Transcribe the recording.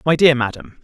My dear madam,